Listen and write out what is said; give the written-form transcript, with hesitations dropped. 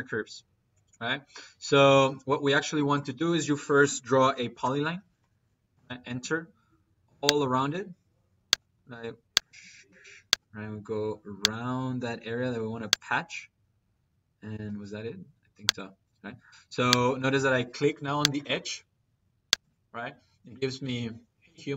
curves, right? So what we actually want to do is you first draw a polyline, enter, all around it, right? We go around that area that we want to patch, and was that it? I think so, right? So notice that I click now on the edge, right? It gives me